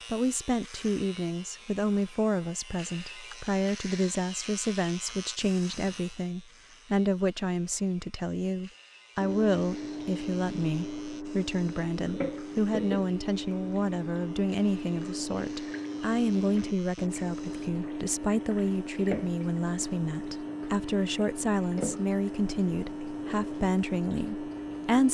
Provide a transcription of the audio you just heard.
But we spent 2 evenings with only 4 of us present, prior to the disastrous events which changed everything, and of which I am soon to tell you. I will, if you let me, returned Brandon, who had no intention whatever of doing anything of the sort. I am going to be reconciled with you, despite the way you treated me when last we met. After a short silence, Mary continued, half banteringly, "And